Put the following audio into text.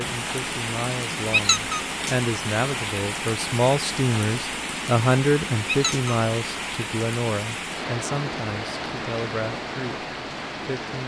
150 miles long and is navigable for small steamers 150 miles to Glenora and sometimes to Telegraph Creek, 15